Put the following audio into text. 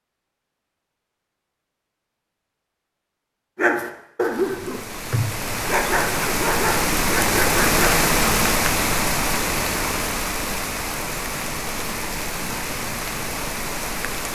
(no speech)